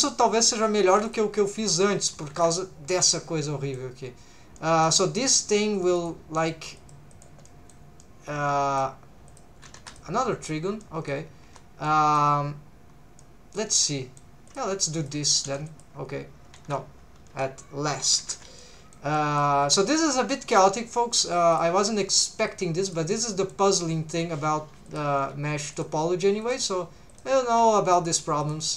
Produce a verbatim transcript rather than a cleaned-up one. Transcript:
Isso talvez seja melhor do que o que eu fiz antes, por causa dessa coisa horrível aqui. Uh, so this thing will like uh, another trigon. Okay. Um, let's see. Yeah, let's do this then. Okay. No, at last. Uh, so this is a bit chaotic, folks. Uh, I wasn't expecting this, but this is the puzzling thing about uh, mesh topology anyway. So I don't know about these problems.